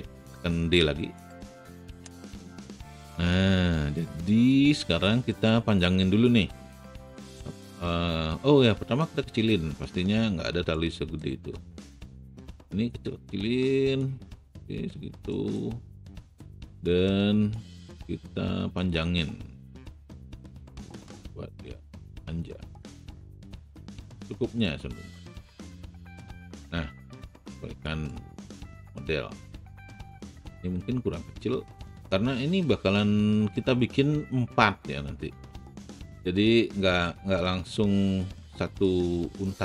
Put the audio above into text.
tekan D lagi. Nah, jadi sekarang kita panjangin dulu nih. Oh ya, pertama kita kecilin, pastinya nggak ada tali segede itu. Ini kita kecilin, oke, segitu, dan kita panjangin buat dia panjang cukupnya sebenarnya. Nah, berikan model ini mungkin kurang kecil karena ini bakalan kita bikin 4 ya nanti, jadi nggak langsung satu unta